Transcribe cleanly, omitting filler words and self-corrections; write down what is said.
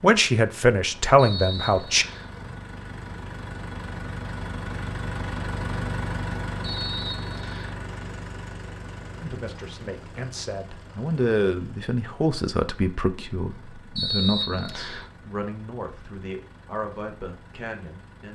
When she had finished telling them how to Mr. Snake and said, I wonder if any horses are to be procured that are not rats. Running north through the Aravaipa Canyon